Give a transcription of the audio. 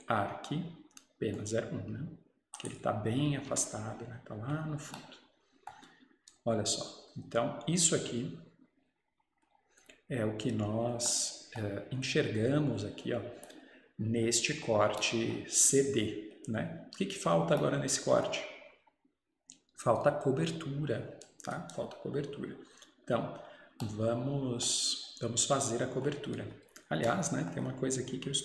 aqui, B no 0, 1, né? Que ele está bem afastado, né? Está lá no fundo. Olha só, então isso aqui é o que nós enxergamos aqui, ó, neste corte CD, né? O que falta agora nesse corte? Falta cobertura, tá? Falta cobertura. Então, vamos fazer a cobertura. Aliás, né, tem uma coisa aqui que eu